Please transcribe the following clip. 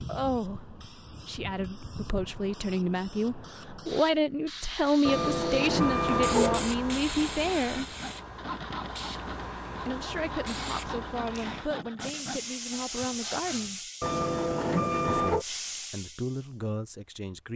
Oh," she added reproachfully, turning to Matthew, "why didn't you tell me at the station that you didn't want me and leave me there?" "And I'm sure I couldn't hop so far on one foot when Jane couldn't even hop around the garden." And the two little girls exchanged